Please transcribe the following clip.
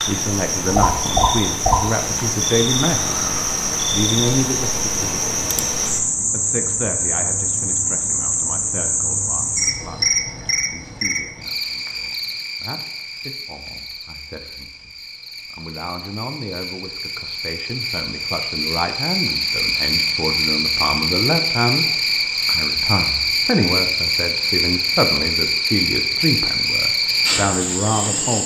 We selected the knife on the wheel and wrapped a piece of daily mail, leaving only the biscuit to eat. At 6:30 I had just finished dressing after my third cold bath and lunch, and Celia. Perhaps it's all, I said simply. And with Algernon, the over-whisker crustacean firmly clutched in the right hand and Stonehenge supported in the palm of the left hand, I retired. Pennyworth, I said, feeling suddenly that Celia's 3-pound worth sounded rather paltry.